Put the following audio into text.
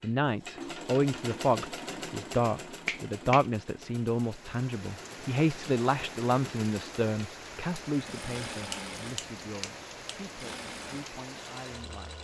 The night, owing to the fog, was dark, with a darkness that seemed almost tangible. He hastily lashed the lantern in the stern, cast loose the painter, and lifted the oars. 2 points, 3 points, island light.